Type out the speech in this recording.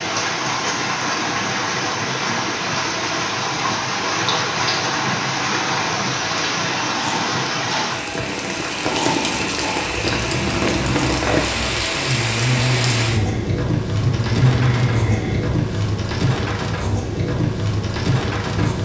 (no speech)